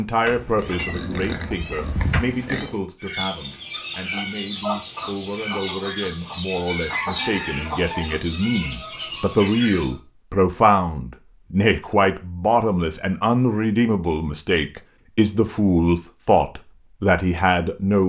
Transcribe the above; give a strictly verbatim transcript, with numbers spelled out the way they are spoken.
The entire purpose of a great thinker may be difficult to fathom, and he may be over and over again more or less mistaken in guessing at his meaning. But the real, profound, nay, quite bottomless and unredeemable mistake is the fool's thought that he had no